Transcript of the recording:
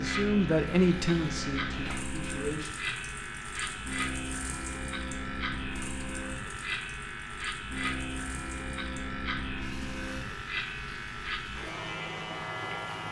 Assume that any tendency to iteration